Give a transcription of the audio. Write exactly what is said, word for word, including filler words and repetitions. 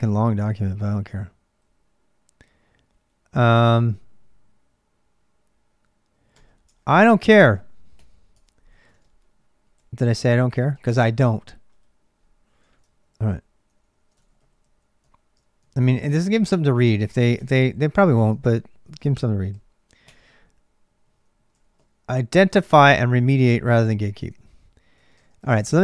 fucking long document, but I don't care. Um, I don't care. Did I say I don't care? Because I don't. All right. I mean, this is give them something to read. If they, they, they probably won't, but give them something to read. Identify and remediate rather than gatekeep. All right, so let